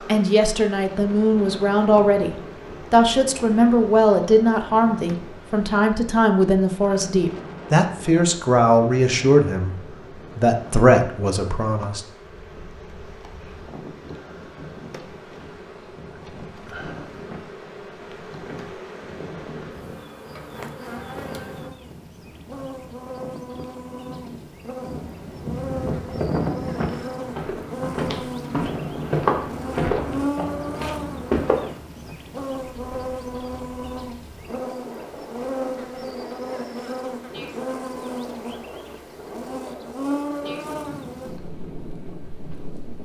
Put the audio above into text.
And yesternight the moon was round already. Thou shouldst remember well it did not harm thee, from time to time within the forest deep. That fierce growl reassured him. That threat was a promise.